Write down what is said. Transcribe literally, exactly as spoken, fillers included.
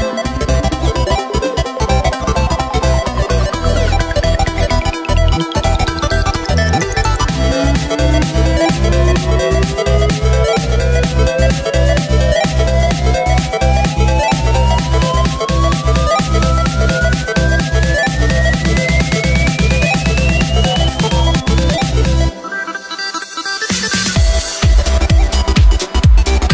(no speech)